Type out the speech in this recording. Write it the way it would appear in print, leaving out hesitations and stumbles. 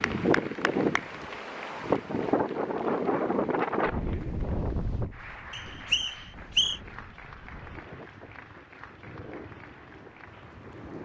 (no speech)